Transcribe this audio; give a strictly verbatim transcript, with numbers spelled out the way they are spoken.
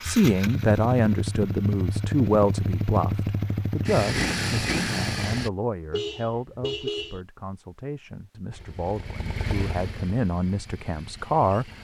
Seeing that I understood the moves too well to be bluffed, the judge, Mister Cat, and the lawyer held a whispered consultation. Mister Baldwin, who had come in on Mister Camp's car,